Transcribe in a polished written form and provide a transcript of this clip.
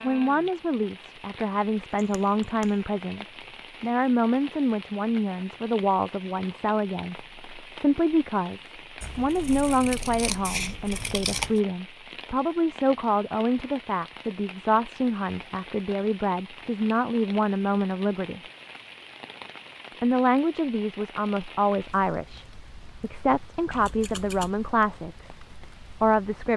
When one is released after having spent a long time in prison, there are moments in which one yearns for the walls of one's cell again, simply because one is no longer quite at home in a state of freedom, probably so called owing to the fact that the exhausting hunt after daily bread does not leave one a moment of liberty. And the language of these was almost always Irish, except in copies of the Roman classics, or of the scriptures.